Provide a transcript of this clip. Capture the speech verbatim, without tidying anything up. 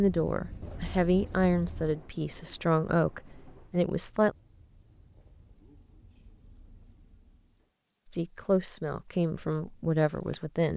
the door, a heavy iron-studded piece of strong oak, and it was slightly close smell came from whatever was within.